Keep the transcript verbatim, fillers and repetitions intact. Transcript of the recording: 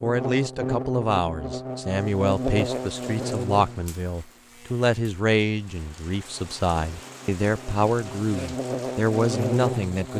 For at least a couple of hours, Samuel paced the streets of Lockmanville to let his rage and grief subside. Their power grew. There was nothing that could